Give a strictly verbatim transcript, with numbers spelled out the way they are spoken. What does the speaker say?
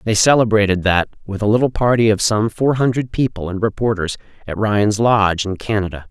They celebrated that with a little party of some four hundred people and reporters at Ryan's Lodge in Canada.